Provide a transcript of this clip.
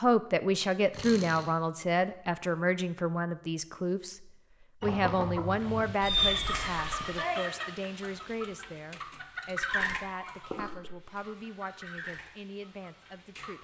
"Hope that we shall get through now," Ronald said, after emerging from one of these kloofs. "We have only one more bad place to pass, but of course the danger is greatest there, as from that the Kaffirs will probably be watching against any advance of the troops